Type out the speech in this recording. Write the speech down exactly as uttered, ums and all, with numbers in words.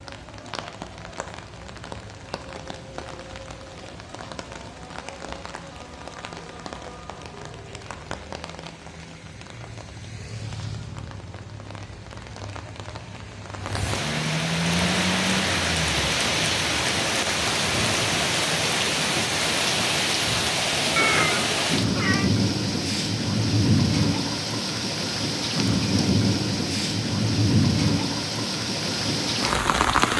(no speech)